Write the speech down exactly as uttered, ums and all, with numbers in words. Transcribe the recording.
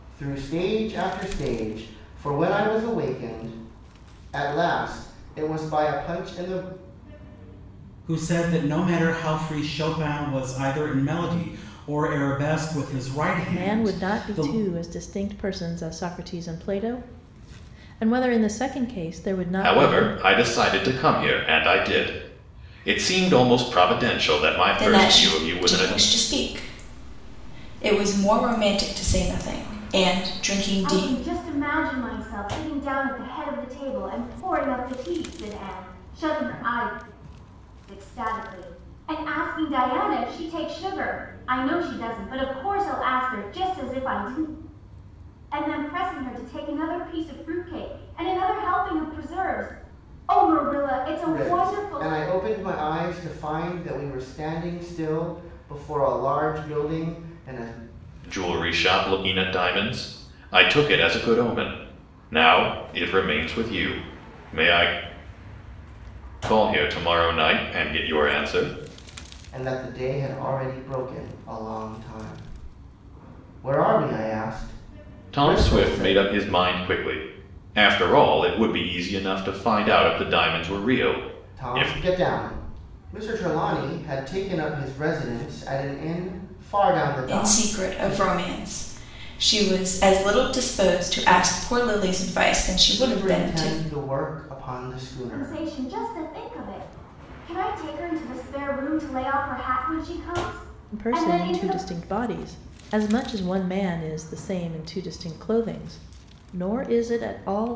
through stage after stage, for when I was awakened, at last, it was by a punch in the... Who said that no matter how free Chopin was either in melody or arabesque with his right hand... Man would not be the... two as distinct persons as Socrates and Plato, and whether in the second case there would not... However, be... I decided to come here, and I did. It seemed almost providential that my then first view of you was... Then I wish to speak. It was more romantic to say nothing, and drinking deep. I can just imagine myself sitting down at the head of the table and pouring out the tea, said Anne, shutting her eyes ecstatically, and asking Diana if she takes sugar. I know she doesn't, but of course I'll ask her, just as if I didn't. And then pressing her to take another piece of fruitcake and another helping of preserves. Oh, Marilla, it's a Rich. wonderful... And I opened my eyes to find that we were standing still before a large building and a jewelry shop looking at diamonds. I took it as a good omen. Now, it remains with you. May I call here tomorrow night and get your answer? And that the day had already broken a long time. Where are we, I asked. Tom Swift made up his mind quickly. After all, it would be easy enough to find out if the diamonds were real. Tom, if... get down. Mister Trelawney had taken up his residence at an inn far down the dock. In secret of romance. She was as little disposed to ask poor Lily's advice than she would have been to the work upon the schooner. Sensation, just to think of it. Can I take her into the spare room to lay off her hat when she comes? A person in two the... distinct bodies, as much as one man is the same in two distinct clothings, nor is it at all